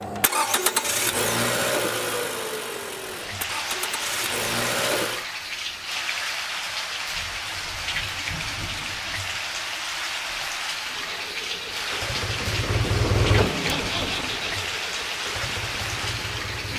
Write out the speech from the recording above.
(no speech)